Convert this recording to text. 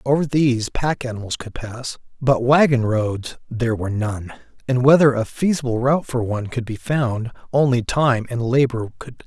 Over these, pack animals could pass, but wagon roads there were none. And whether a feasible route for one could be found, only time and labor could